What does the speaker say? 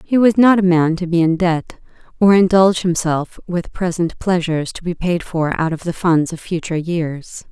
He was not a man to be in debt, or indulge himself with present pleasures to be paid for out of the funds of future years.